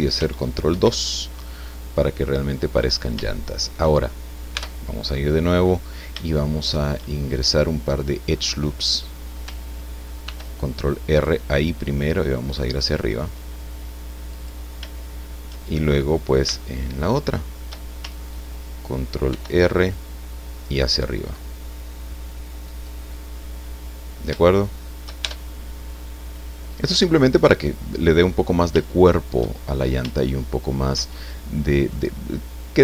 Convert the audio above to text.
y hacer control 2 para que realmente parezcan llantas. Ahora vamos a ir de nuevo y vamos a ingresar un par de edge loops, control R ahí primero, y vamos a ir hacia arriba y luego pues en la otra control R y hacia arriba. ¿De acuerdo? Esto simplemente para que le dé un poco más de cuerpo a la llanta y un poco más de